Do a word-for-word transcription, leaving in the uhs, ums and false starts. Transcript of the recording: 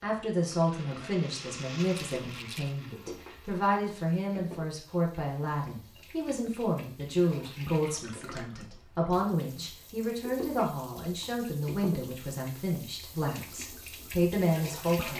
After the Sultan had finished this magnificent entertainment, provided for him and for his court by Aladdin, he was informed of the jewelers and goldsmiths attendant, upon which he returned to the hall and showed them the window which was unfinished, glass, paid the man his full pay,